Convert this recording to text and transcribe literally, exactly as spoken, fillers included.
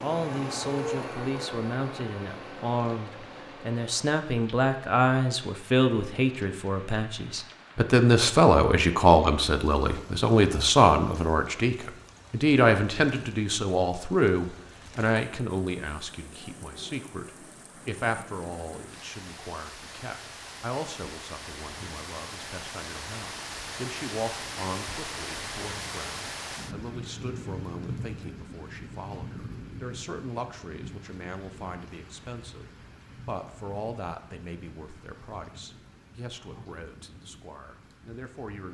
All these soldier police were mounted and armed, and their snapping black eyes were filled with hatred for Apaches. But then this fellow, as you call him, said Lily, is only the son of an archdeacon. Indeed, I have intended to do so all through, and I can only ask you to keep my secret, if after all it should require to be kept. I also will suffer one whom I love as best I know how. Then she walked on quickly toward the ground, and Lily stood for a moment thinking before she followed her. There are certain luxuries which a man will find to be expensive, but for all that they may be worth their price. Guess what Rhodes and the squire, and therefore you are